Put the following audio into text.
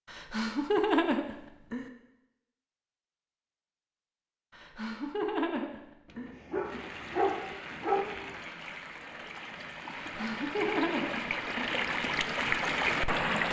(no speech)